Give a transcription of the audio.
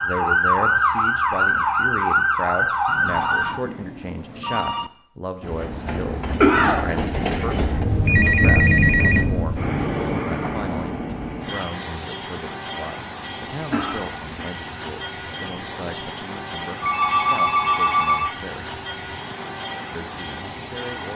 They were there besieged by the infuriated crowd, and after a short interchange of shots, Lovejoy was killed. His friends dispersed in the press once more, spread finally to be thrown into a turbulent flood. The town was built on the edge of the woods, the north side touching the timber, the south encroaching on the ferry. Should it be necessary,